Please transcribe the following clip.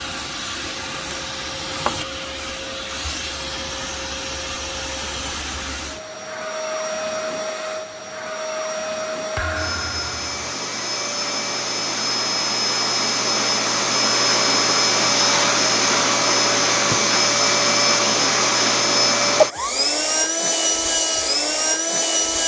(no speech)